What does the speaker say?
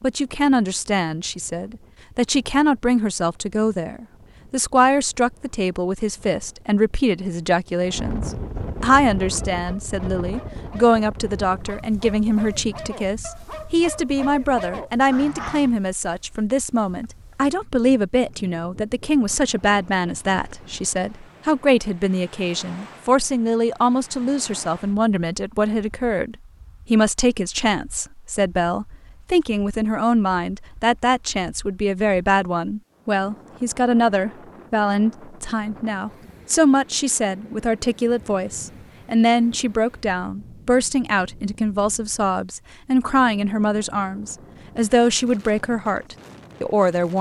"But you can understand," she said, "that she cannot bring herself to go there." The squire struck the table with his fist and repeated his ejaculations. "I understand," said Lily, going up to the doctor and giving him her cheek to kiss. "He is to be my brother, and I mean to claim him as such from this moment. I don't believe a bit, you know, that the king was such a bad man as that," she said. How great had been the occasion, forcing Lily almost to lose herself in wonderment at what had occurred. "He must take his chance," said Belle, thinking within her own mind that chance would be a very bad one. "Well, he's got another Valentine now." So much she said with articulate voice, and then she broke down, bursting out into convulsive sobs and crying in her mother's arms, as though she would break her heart, or their